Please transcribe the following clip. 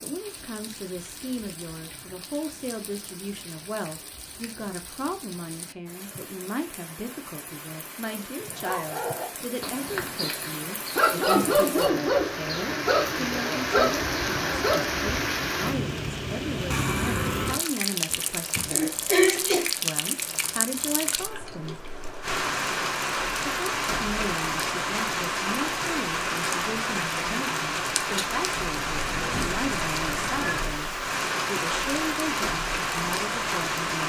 But when it comes to this scheme of yours for the wholesale distribution of wealth, you've got a problem on your hands that you might have difficulty with. My dear child, did it ever occur to you that these people are Well, how did you like Boston? It was surely their job to come out of the